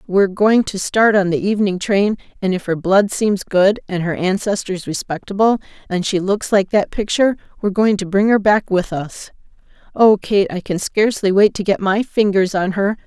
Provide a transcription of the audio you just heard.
We're going to start on the evening train, and if her blood seems good and her ancestors respectable, and she looks like that picture, we're going to bring her back with us. Oh, Kate, I can scarcely wait to get my fingers on her